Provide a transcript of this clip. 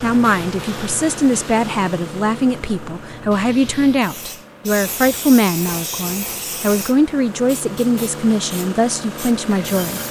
Now mind, if you persist in this bad habit of laughing at people, I will have you turned out. You are a frightful man, Malicorn. I was going to rejoice at getting this commission, and thus you quench my joy.